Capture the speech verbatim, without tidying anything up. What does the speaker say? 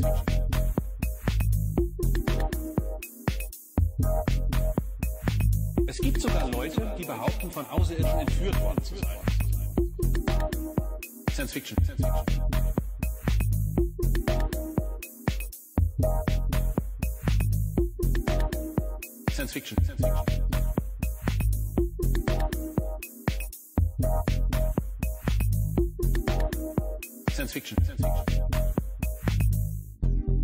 Es gibt sogar Leute, die behaupten, von Außerirdischen entführt worden zu sein. Science Fiction. Science Fiction. Science Fiction. Science Fiction. Science Fiction. Science Fiction.